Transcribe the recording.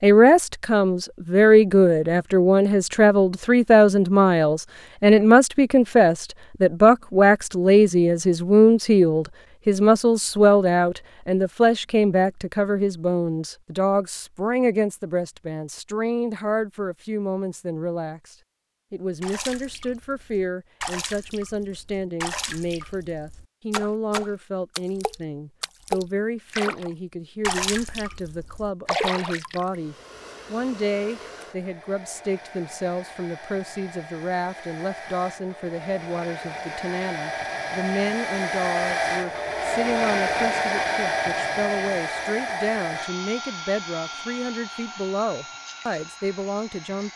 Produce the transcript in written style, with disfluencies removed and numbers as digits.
A rest comes very good after one has traveled 3,000 miles, and it must be confessed that Buck waxed lazy as his wounds healed. His muscles swelled out, and the flesh came back to cover his bones. The dog sprang against the breastband, strained hard for a few moments, then relaxed. It was misunderstood for fear, and such misunderstandings made for death. He no longer felt anything. Though very faintly he could hear the impact of the club upon his body. One day they had grub-staked themselves from the proceeds of the raft and left Dawson for the headwaters of the Tanana. The men and dogs were sitting on the crest of a cliff which fell away straight down to naked bedrock 300 feet below. Besides, they belonged to John